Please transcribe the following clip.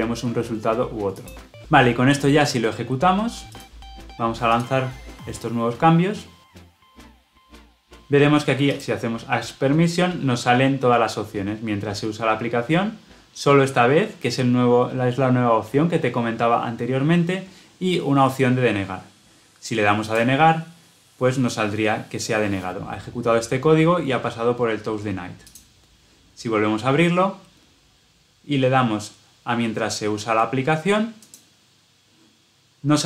Tenemos un resultado u otro. Vale, y con esto ya si lo ejecutamos, vamos a lanzar estos nuevos cambios. Veremos que aquí, si hacemos Ask Permission, nos salen todas las opciones mientras se usa la aplicación. Solo esta vez, que es la nueva opción que te comentaba anteriormente, y una opción de denegar. Si le damos a denegar, pues nos saldría que se ha denegado. Ha ejecutado este código y ha pasado por el Toast Denied. Si volvemos a abrirlo y le damos a mientras se usa la aplicación, nos